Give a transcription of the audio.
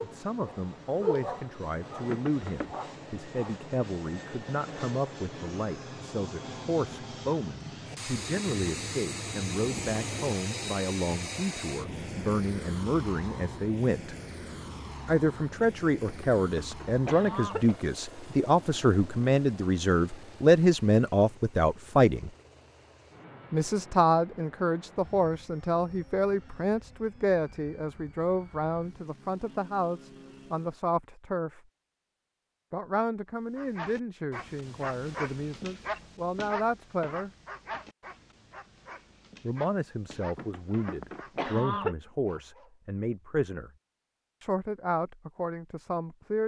Some of them always contrived to elude him. His heavy cavalry could not come up with the light, so that horse bowmen, who generally escaped and rode back home by a long detour, burning and murdering as they went. Either from treachery or cowardice, Andronicus Ducas, the officer who commanded the reserve, led his men off without fighting. Mrs. Todd encouraged the horse until he fairly pranced with gaiety as we drove round to the front of the house on the soft turf. "Got round to coming in, didn't you?" she inquired with amusement. "Well, now that's clever." Romanus himself was wounded, thrown from his horse, and made prisoner. Sorted out according to some clear